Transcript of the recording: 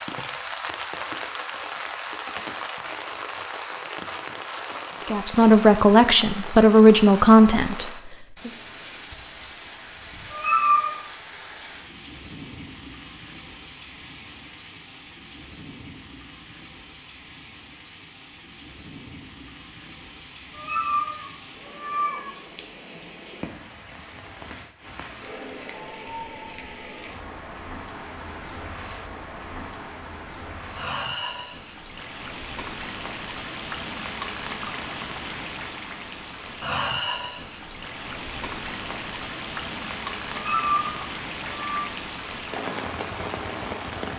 Gaps not of recollection, but of original content.